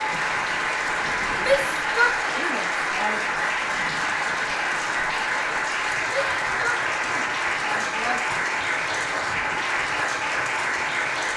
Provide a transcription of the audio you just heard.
(no speech)